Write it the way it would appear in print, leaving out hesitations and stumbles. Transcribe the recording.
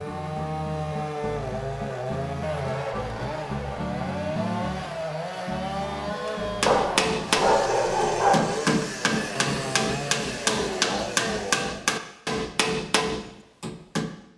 (no speech)